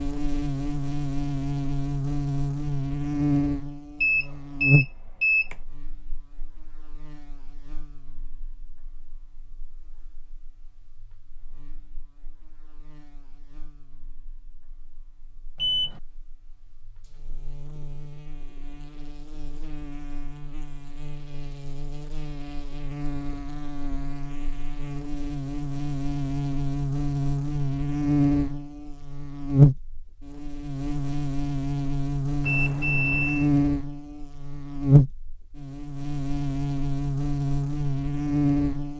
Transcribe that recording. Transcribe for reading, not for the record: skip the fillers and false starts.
(no speech)